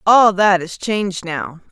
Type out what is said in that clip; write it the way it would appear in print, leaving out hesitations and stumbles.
All that has changed now.